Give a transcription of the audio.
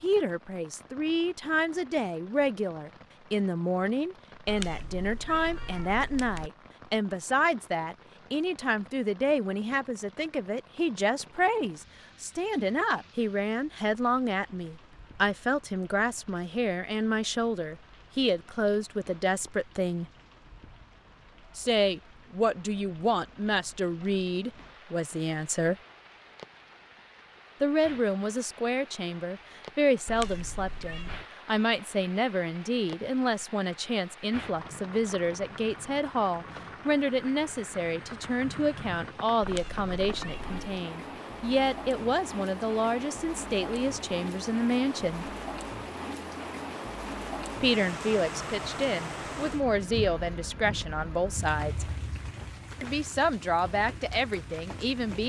Peter prays 3 times a day regular, in the morning and at dinner time and at night. And besides that, any time through the day when he happens to think of it, he just prays. Standing up, he ran headlong at me. I felt him grasp my hair and my shoulder. He had closed with a desperate thing. "Say, what do you want, Master Reed?" was the answer. The Red Room was a square chamber, very seldom slept in. I might say never indeed, unless when a chance influx of visitors at Gateshead Hall rendered it necessary to turn to account all the accommodation it contained. Yet it was one of the largest and stateliest chambers in the mansion. Peter and Felix pitched in, with more zeal than discretion on both sides. There'd be some drawback to everything, even being